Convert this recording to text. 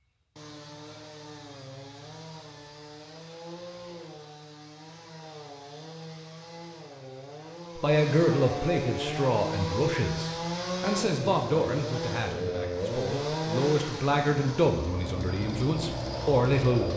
by a girdle of plaited straw and rushes. And says Bob Doran, with the hat on the back of his coat, lowest blackguard in Dublin when he's under the influence. Or little